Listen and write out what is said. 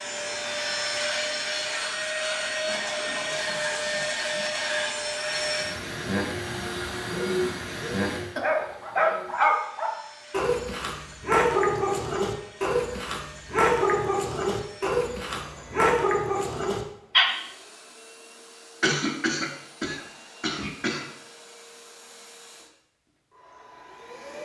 (no speech)